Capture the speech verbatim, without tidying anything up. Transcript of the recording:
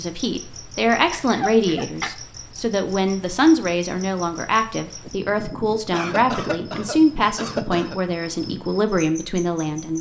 of heat. They are excellent radiators, so that when the sun's rays are no longer active, the Earth cools down rapidly and soon passes the point where there is an equilibrium between the land and